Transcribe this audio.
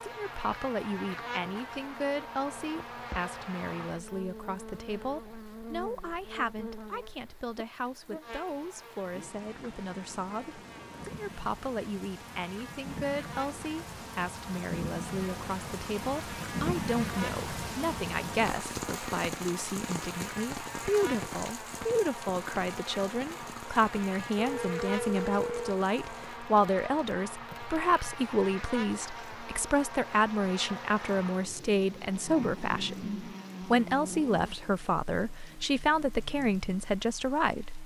Doesn't your papa let you eat anything good, Elsie? Asked Mary Leslie across the table. No, I haven't. I can't build a house with those, Flora said with another sob. Doesn't your papa let you eat anything good, Elsie? Asked Mary Leslie across the table. I don't know. Nothing, I guess, replied Lucy indignantly. Beautiful, beautiful, cried the children, clapping their hands and dancing about with delight, while their elders, perhaps equally pleased, expressed their admiration after a more staid and sober fashion. When Elsie left her father, she found that the Carringtons had just arrived.